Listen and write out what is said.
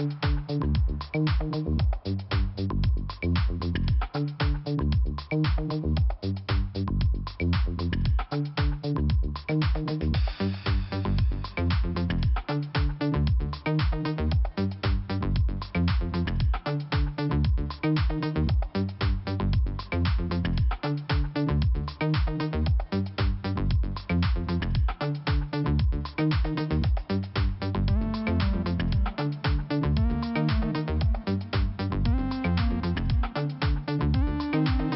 (no speech)